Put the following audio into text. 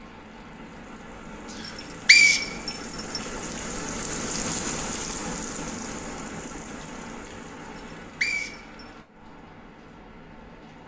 (no speech)